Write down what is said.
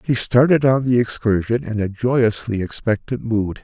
He started on the excursion in a joyously expectant mood.